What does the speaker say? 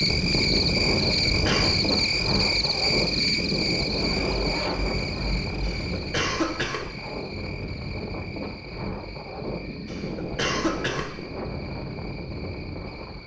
(no speech)